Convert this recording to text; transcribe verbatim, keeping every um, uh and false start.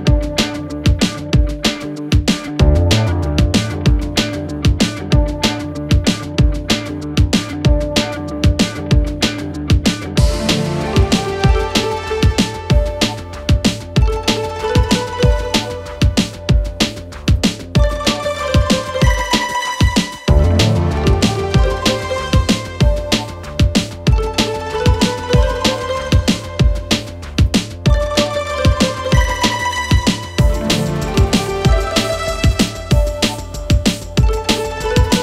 (no speech)